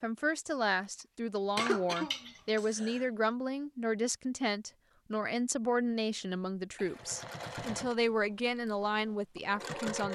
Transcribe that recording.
From first to last, through the long war, there was neither grumbling, nor discontent, nor insubordination among the troops, until they were again in the line with the Africans on